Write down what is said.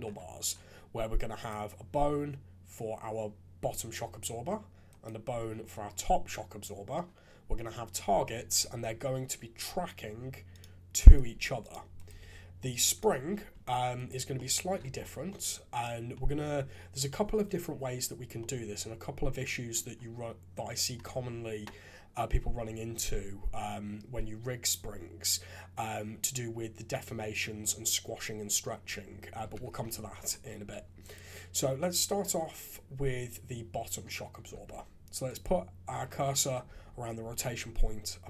bars, where we're going to have a bone for our bottom shock absorber and a bone for our top shock absorber. We're going to have targets, and they're going to be tracking to each other. The spring is going to be slightly different, and there's a couple of different ways that we can do this, and a couple of issues that I see commonly people running into when you rig springs to do with the deformations and squashing and stretching, but we'll come to that in a bit. So let's start off with the bottom shock absorber. So let's put our cursor around the rotation point